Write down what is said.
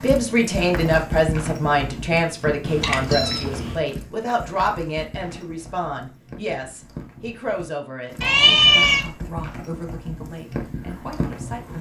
Bibbs retained enough presence of mind to transfer the capon breast to his plate without dropping it and to respond, yes, he crows over it. A rock overlooking the lake, and quite the excitement.